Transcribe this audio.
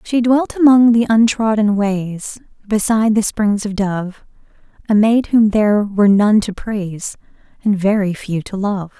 She dwelt among the untrodden ways, beside the springs of Dove, a maid whom there were none to praise, and very few to love.